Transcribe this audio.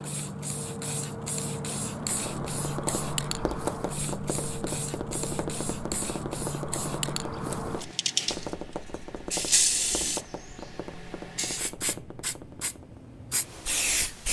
(no speech)